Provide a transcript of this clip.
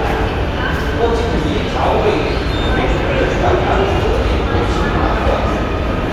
(no speech)